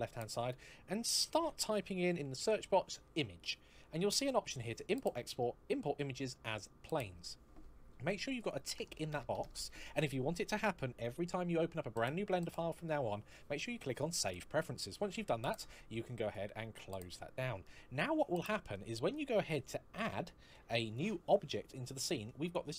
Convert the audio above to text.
left-hand side and start typing in the search box image, and you'll see an option here to import images as planes. Make sure you've got a tick in that box, and if you want it to happen every time you open up a brand new Blender file from now on, make sure you click on Save Preferences. Once you've done that, you can go ahead and close that down. Now what will happen is when you go ahead to add a new object into the scene, we've got this